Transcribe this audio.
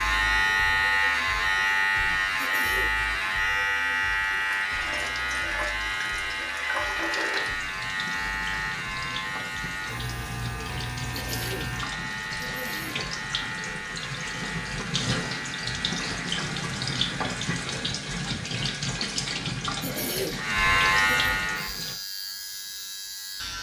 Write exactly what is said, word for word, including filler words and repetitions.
(no speech)